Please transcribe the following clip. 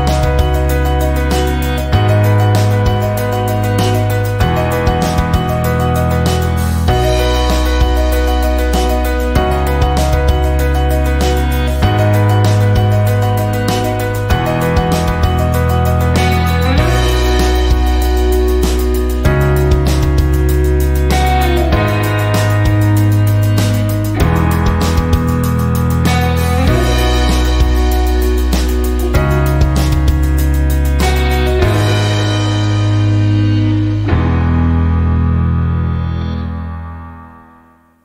(no speech)